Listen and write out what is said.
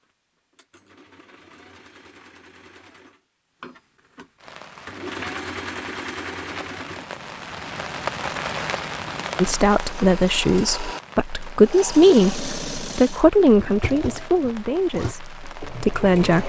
Stout leather shoes. But goodness me, the Quedling country is full of dangers, declared Jack.